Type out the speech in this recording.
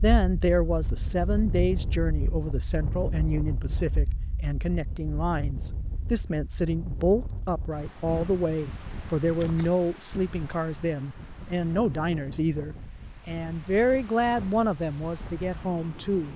Then there was the 7 days' journey over the Central and Union Pacific and connecting lines. This meant sitting bolt upright all the way, for there were no sleeping cars then, and no diners either. And very glad one of them was to get home, too.